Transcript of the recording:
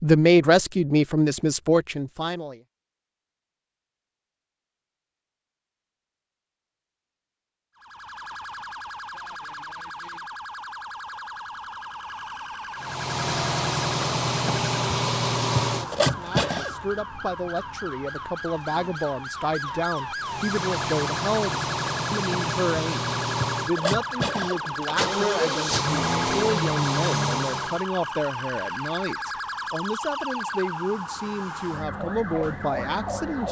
The maid rescued me from this misfortune finally. Stirred up by the lechery of a couple of vagabonds tied down, he would let go the helm, pinning her aim. With nothing to look blacker against these poor young men when they're cutting off their hair at night. On this evidence, they would seem to have come aboard by accident